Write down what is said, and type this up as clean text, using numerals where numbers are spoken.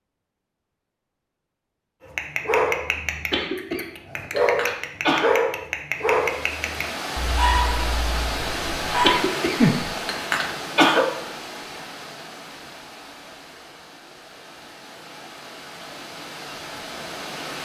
(no speech)